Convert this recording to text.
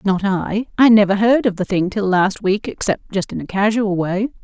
"Not I. I never heard of the thing till last week, except just in a casual way."